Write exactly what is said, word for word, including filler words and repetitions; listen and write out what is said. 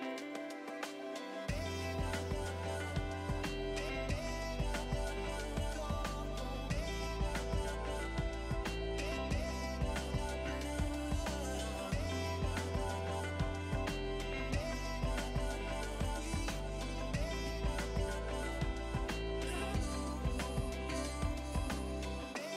(no speech)